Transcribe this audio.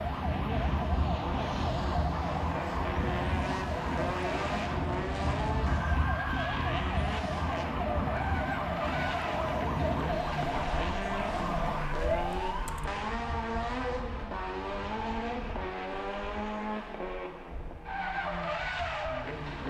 (no speech)